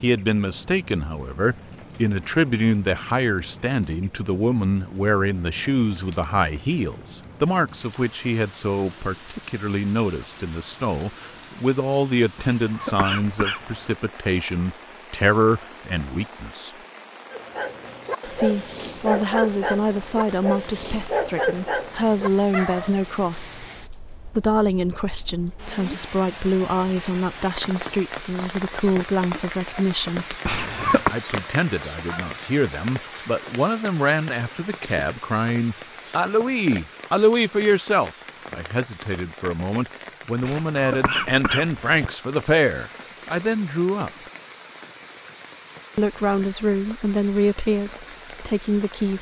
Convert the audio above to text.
He had been mistaken, however, in attributing the higher standing to the woman wearing the shoes with the high heels, the marks of which he had so particularly noticed in the snow, with all the attendant signs of precipitation, terror, and weakness. See, all the houses on either side are marked as pest-stricken. Hers alone bears no cross. The darling in question turned his bright blue eyes on that dashing street singer with a cool glance of recognition. I pretended I did not hear them, but one of them ran after the cab, crying, "A louis! A louis for yourself!" I hesitated for a moment, when the woman added, "And 10 francs for the fare." I then drew up. Looked round his room, and then reappeared, taking the key